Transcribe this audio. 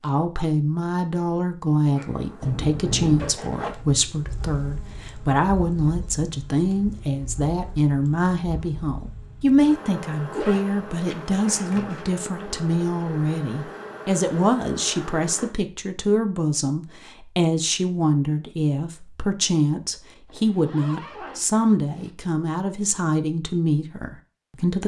"I'll pay my $1 gladly and take a chance for it," whispered a third, "but I wouldn't let such a thing as that enter my happy home." You may think I'm queer, but it does look different to me already. As it was, she pressed the picture to her bosom as she wondered if, perchance, he would not some day come out of his hiding to meet her. Into the